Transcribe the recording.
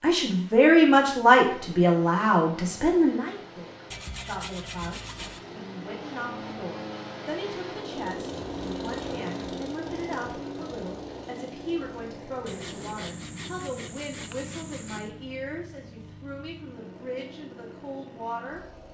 "I should very much like to be allowed to spend the night there," thought Little Klaus, and he went and knocked at the door. Then he took the chest in one hand and lifted it up a little as if he were going to throw it into the water. How the wind whistled in my ears as you threw me from the bridge into the cold water!